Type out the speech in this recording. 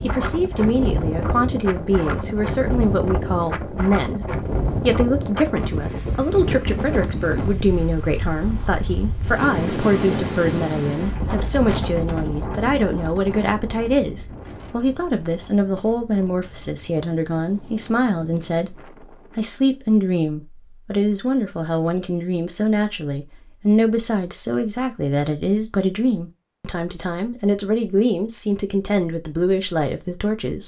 He perceived immediately a quantity of beings who were certainly what we call men. Yet they looked different to us. A little trip to Fredericksburg would do me no great harm, thought he, for I, poor beast of burden that I am, have so much to annoy me that I don't know what a good appetite is. While he thought of this and of the whole metamorphosis he had undergone, he smiled and said, I sleep and dream, but it is wonderful how one can dream so naturally, and know besides so exactly that it is but a dream. From time to time, and its ruddy gleams seemed to contend with the bluish light of the torches.